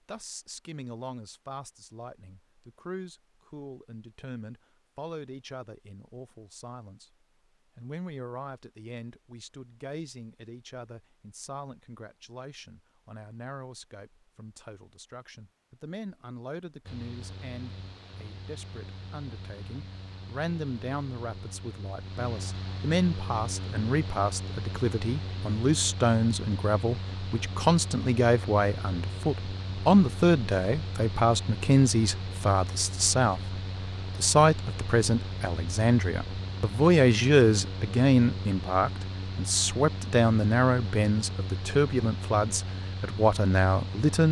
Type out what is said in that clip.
Thus skimming along as fast as lightning, the crews, cool and determined, followed each other in awful silence. And when we arrived at the end, we stood gazing at each other in silent congratulation on our narrow escape from total destruction. But the men unloaded the canoes and, a desperate undertaking, ran them down the rapids with light ballast. The men passed and repassed a declivity on loose stones and gravel, which constantly gave way underfoot. On the third day, they passed Mackenzie's farthest south, the site of the present Alexandria. The voyageurs again embarked and swept down the narrow bends of the turbulent floods at what are now Lytton